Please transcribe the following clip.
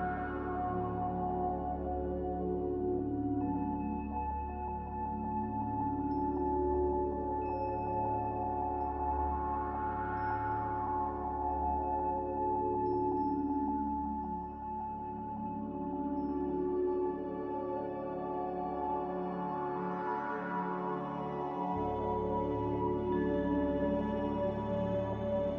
(no speech)